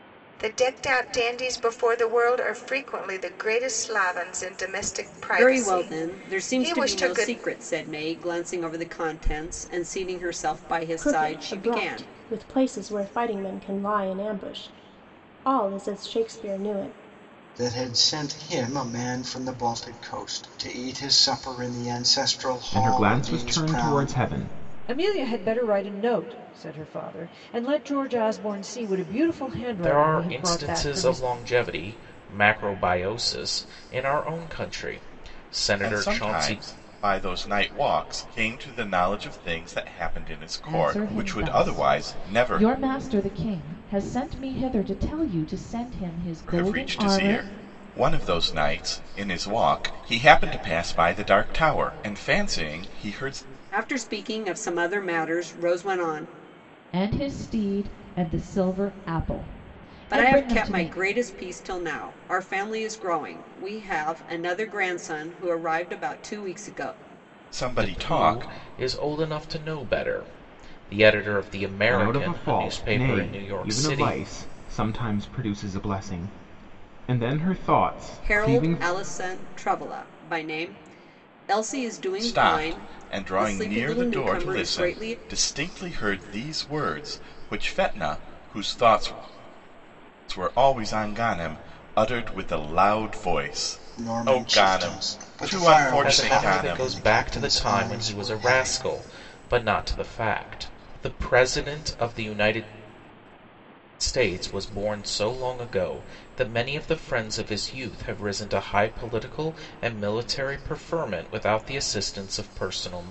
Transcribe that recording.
The decked out dandies before the world are frequently the greatest Slavins in domestic privacy. Very well, then. There seems to be no secret," said May, glancing over the contents, and seating herself by his side, she began. With places where fighting men can lie in ambush. All is as Shakespeare knew it. That had sent him, a man from the Baltic coast, to eat his supper in the ancestral hall. And her glance was turned towards heaven. Amelia had better write a note, said her father, and let George Osborne see what a beautiful handwriting there are instances of longevity, macrobiosis, in our own country. Senator Chauncey, by those night walks, came to the knowledge of things that happened in his court, which would otherwise never... Your master the king has sent me hither to tell you to send him his golden armor. One of those nights, in his walk, he happened to pass by the Dark Tower, and fancying he heard... After speaking of some other matters, Rose went on. And his steed, and the silver apple. But I have kept my greatest peace till now. Our family is growing. We have another grandson who arrived about 2 weeks ago. Somebody talk is old enough to know better. The editor of The American, a newspaper in New York City, even a vice sometimes produces a blessing. And then her thoughts. Harold Allison Travella, by name. Elsie is doing fine. And drawing near the door to listen, distinctly heard these words, which Fetnah, whose thoughts were always on Ganem, uttered with a loud voice. Oh, Ganem, too unfortunate Ganem. That goes back to the time when he was a rascal, but not to the fact. The President of the United States was born so long ago that many of the friends of his youth have risen to high political and military preferment without the assistance of personal